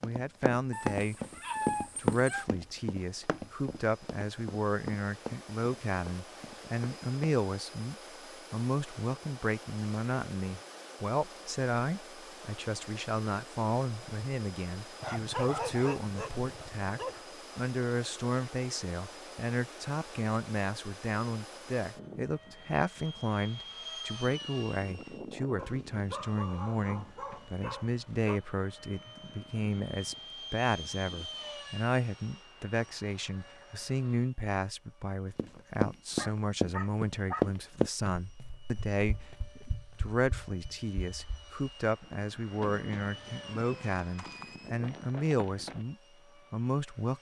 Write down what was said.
We had found the day dreadfully tedious, cooped up as we were in our low cabin, and a meal was a most welcome break in the monotony. "Well," said I trust we shall not fall with him again. He was hove to on the port tack under a storm staysail, and her top-gallant masts were down on deck. It looked half inclined to break away 2 or 3 times during the morning, but as midday approached it became as bad as ever, and I had the vexation of seeing noon pass by without so much as a momentary glimpse of the sun. The day dreadfully tedious, cooped up as we were in our low cabin, and a meal was a most welcome